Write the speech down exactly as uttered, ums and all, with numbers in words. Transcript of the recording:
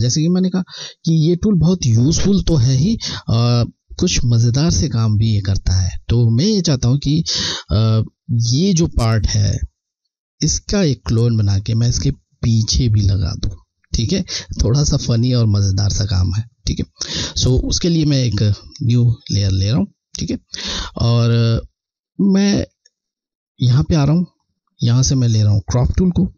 जैसे कि मैंने कहा कि ये टूल बहुत यूज़फुल तो है ही, आ, कुछ मज़ेदार से काम भी ये करता है। तो मैं ये चाहता हूँ कि आ, ये जो पार्ट है इसका एक क्लोन बना के मैं इसके पीछे भी लगा दूँ, ठीक है। थोड़ा सा फनी और मज़ेदार सा काम है, ठीक है। सो उसके लिए मैं एक न्यू लेयर ले रहा हूँ, ठीक है। और मैं यहाँ पे आ रहा हूँ, यहाँ से मैं ले रहा हूँ क्रॉप टूल को,